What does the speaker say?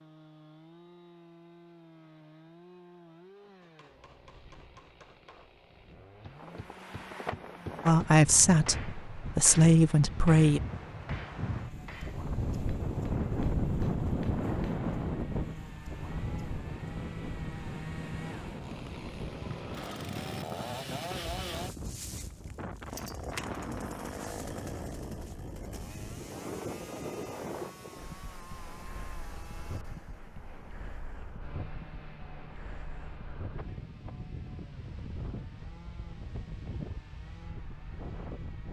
While I have sat, the slave went to pray.